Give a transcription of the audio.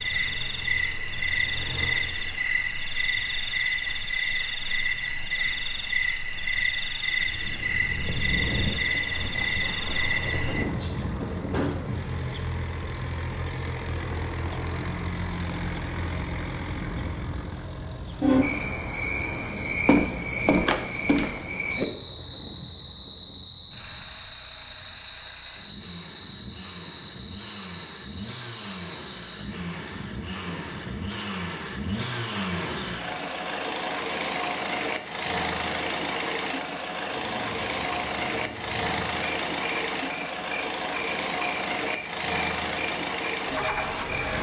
(no speech)